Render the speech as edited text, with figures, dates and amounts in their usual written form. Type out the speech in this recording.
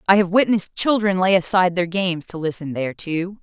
I have witnessed children lay aside their games to listen thereto.